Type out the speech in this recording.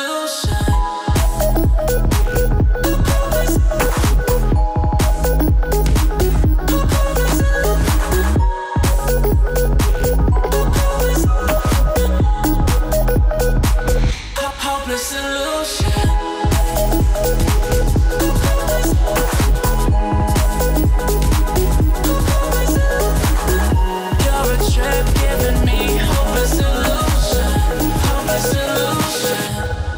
(no speech)